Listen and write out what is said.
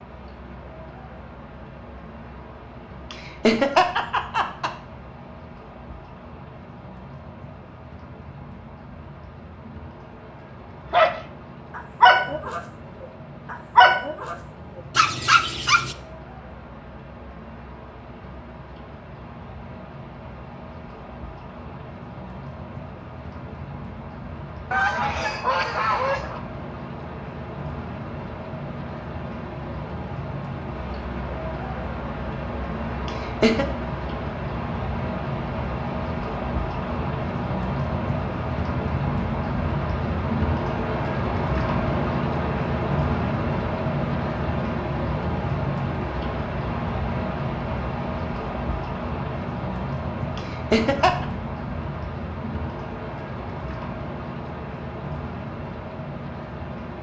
(no speech)